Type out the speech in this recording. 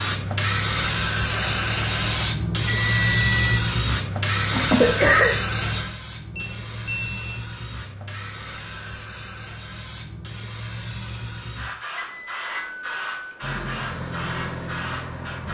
(no speech)